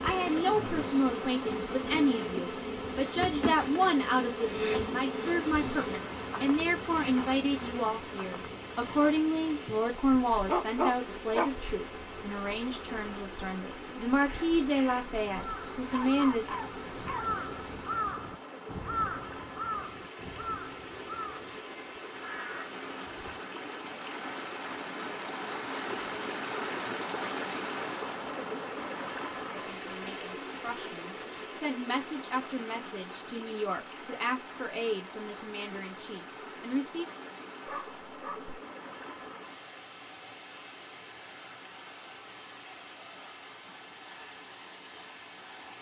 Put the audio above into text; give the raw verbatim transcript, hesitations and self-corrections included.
I had no personal acquaintance with any of you, but judged that one out of the three might serve my purpose, and therefore invited you all here." Accordingly, Lord Cornwallis sent out a flag of truce, and arranged terms of surrender. The Marquis de Lafayette, who commanded sent message after message to New York to ask for aid from the commander-in-chief, and received